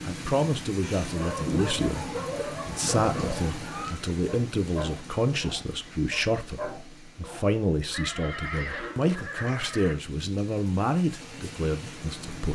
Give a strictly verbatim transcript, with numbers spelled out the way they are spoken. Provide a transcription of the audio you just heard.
I promised to look after little Lucia, and sat with her until the intervals of consciousness grew shorter and finally ceased altogether. Michael Carstairs was never married, declared Mister Porter.